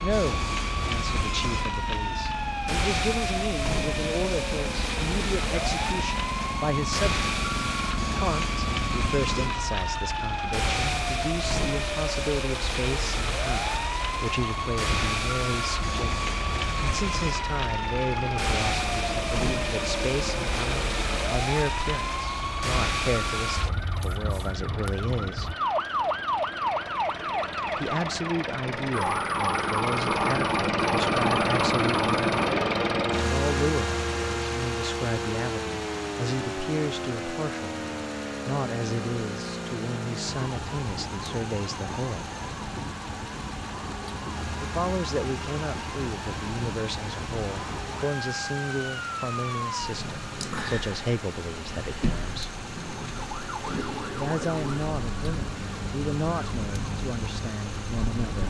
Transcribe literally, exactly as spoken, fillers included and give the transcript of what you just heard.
No, answered the chief of the police. It was given to me with an order for its immediate execution by his subject. Kant, who first emphasized this contradiction, deduced the impossibility of space and time, which he declared to be merely subjective. And since his time, very many philosophers have believed that space and time are mere appearance, not characteristic of the world as it really is. The absolute idea, therefore, is adequate to describe absolute reality, although it may describe reality as it appears to a partial, not as it is to one who simultaneously surveys the whole. It follows that we cannot prove that the universe as a whole forms a single, harmonious system, such as Hegel believes that it forms. But as I am not a criminal, we will not know to understand one another